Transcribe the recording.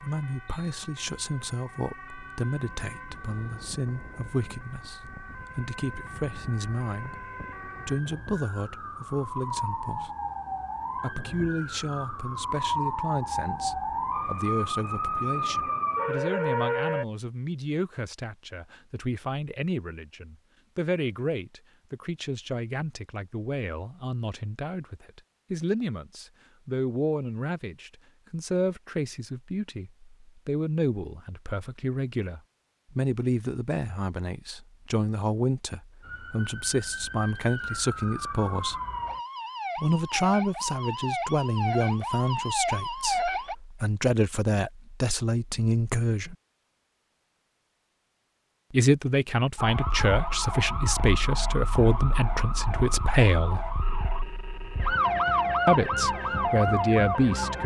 a man who piously shuts himself up to meditate upon the sin of wickedness, and to keep it fresh in his mind, joins a brotherhood of awful examples, a peculiarly sharp and specially applied sense of the earth's overpopulation. It is only among animals of mediocre stature that we find any religion. The very great, the creatures gigantic like the whale, are not endowed with it. His lineaments, though worn and ravaged, conserved traces of beauty. They were noble and perfectly regular. Many believe that the bear hibernates during the whole winter and subsists by mechanically sucking its paws. One of a tribe of savages dwelling beyond the financial straits, and dreaded for their desolating incursion. Is it that they cannot find a church sufficiently spacious to afford them entrance into its pale? Habits, where the dear beast